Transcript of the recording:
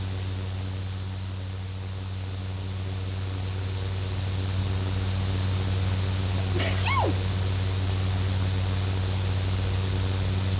Achoo!